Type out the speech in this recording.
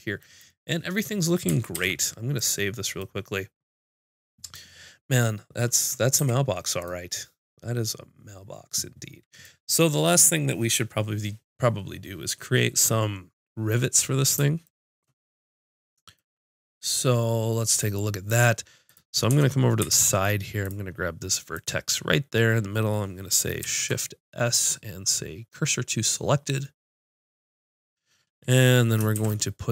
here. And everything's looking great. I'm going to save this real quickly. Man, that's a mailbox, all right. That is a mailbox indeed. So the last thing that we should probably do is create some rivets for this thing. So let's take a look at that. So I'm going to come over to the side here. I'm going to grab this vertex right there in the middle. I'm going to say Shift S and say cursor to selected. And then we're going to put